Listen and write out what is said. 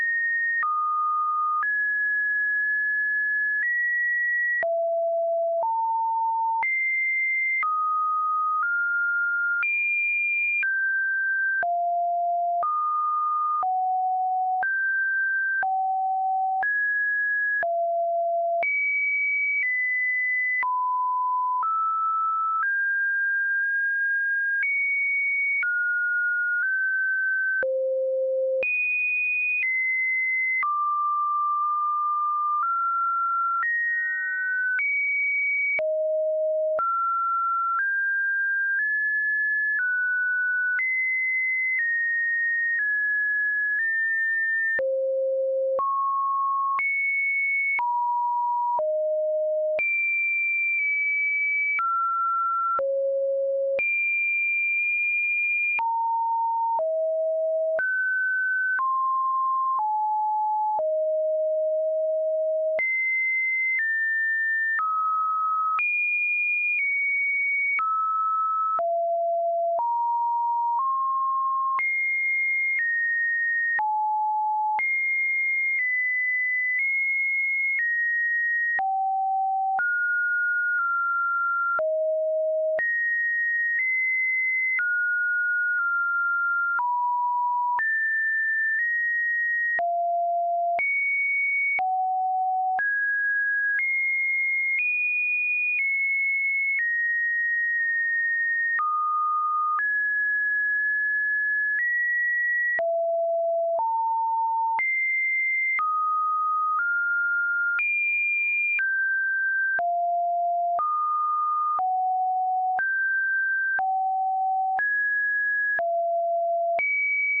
(no speech)